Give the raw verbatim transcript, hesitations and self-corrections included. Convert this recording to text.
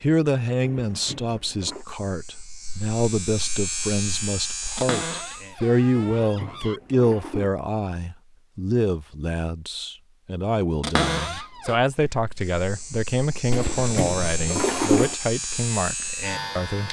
Here the hangman stops his cart. Now the best of friends must part. Fare you well, for ill fare I. Live, lads, and I will die. So as they talked together, there came a king of Cornwall riding, the which hight King Mark. Arthur.